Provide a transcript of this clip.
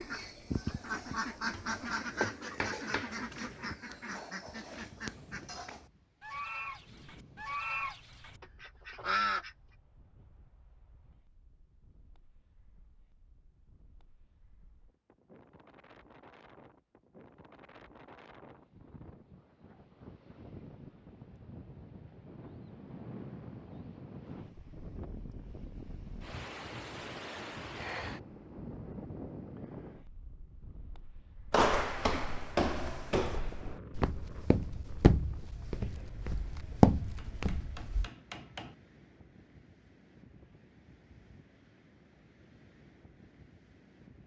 (no speech)